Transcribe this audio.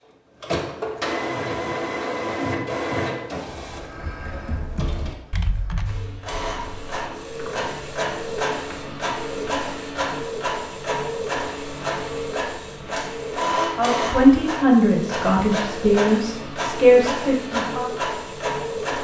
Of 200 Scottish spears, scarce 50 pop.